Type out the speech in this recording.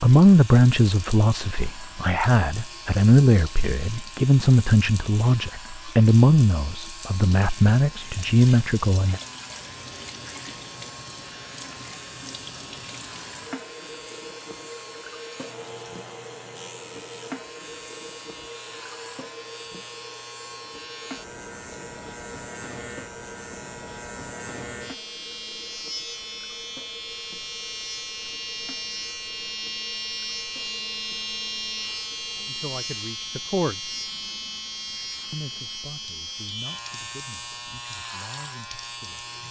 Among the branches of philosophy, I had, at an earlier period, given some attention to logic, and among those, of the mathematics to geometrical and until I could reach the chords. It's a spot to see not to the goodness of each of its laws in particular.